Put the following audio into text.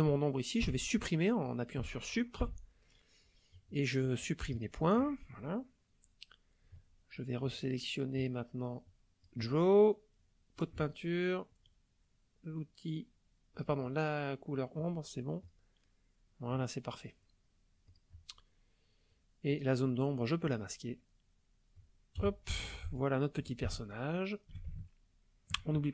mon nombre ici, je vais supprimer en appuyant sur Supr, et je supprime les points, voilà. Je vais resélectionner maintenant Draw, pot de peinture, l'outil, pardon, la couleur ombre, c'est bon. Voilà, c'est parfait. Et la zone d'ombre, je peux la masquer. Hop, voilà notre petit personnage. On oublie